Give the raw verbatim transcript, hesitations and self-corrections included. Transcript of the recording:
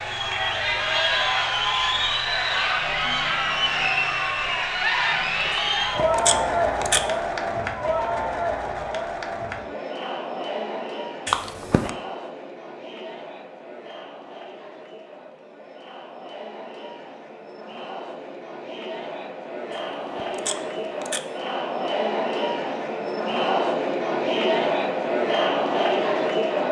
(no speech)